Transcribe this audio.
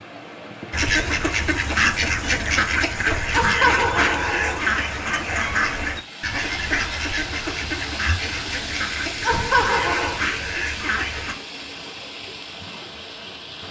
(no speech)